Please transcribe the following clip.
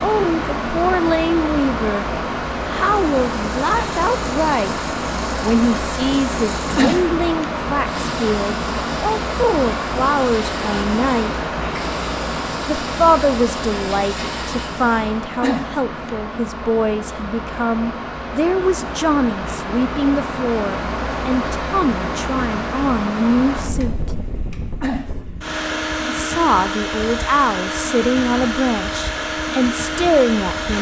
Oh, the poor lame weaver! Howls laugh outright when he sees his dwindling flax field all full of flowers by night. The father was delighted to find how helpful his boys had become. There was Johnny sweeping the floor, and Tommy trying on the new suit. He saw the old owl sitting on a branch and staring at him